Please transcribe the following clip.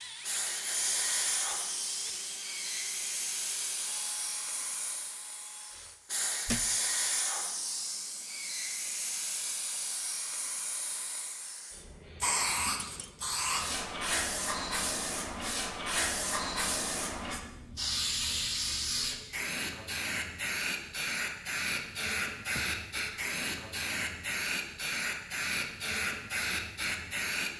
(no speech)